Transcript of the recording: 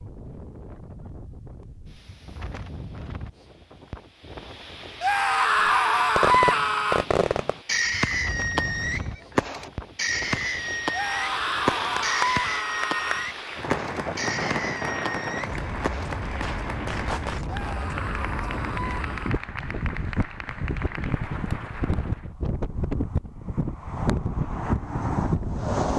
(no speech)